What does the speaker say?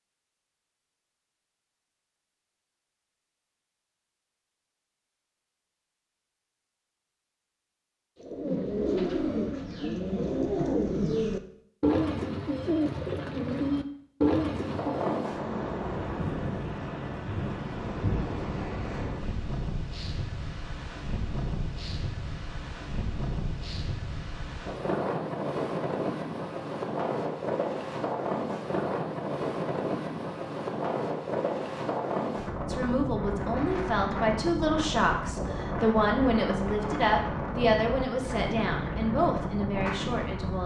Removal was only felt by two little shocks, the one when it was lifted up, the other when it was set down, and both in a very short interval